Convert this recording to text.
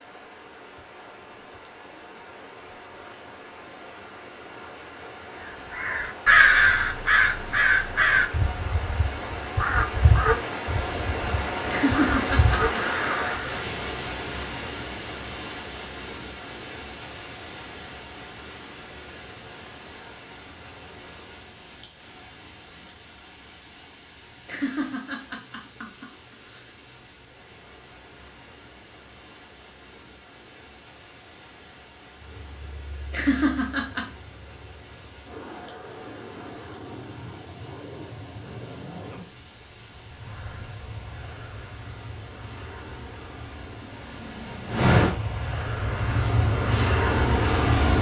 (no speech)